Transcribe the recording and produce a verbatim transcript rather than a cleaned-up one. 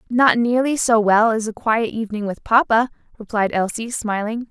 "Not nearly so well as a quiet evening with Papa," replied Elsie, smiling.